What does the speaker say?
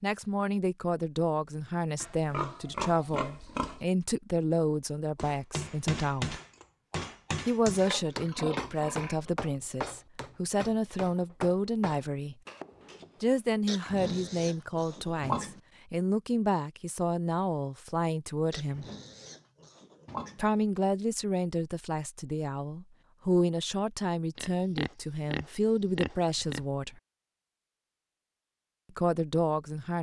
Next morning they caught their dogs and harnessed them to the travel and took their loads on their backs and set out. He was ushered into the presence of the princess, who sat on a throne of gold and ivory. Just then he heard his name called twice, and looking back he saw an owl flying toward him. Charming gladly surrendered the flask to the owl, who in a short time returned it to him filled with the precious water. They caught their dogs and harnessed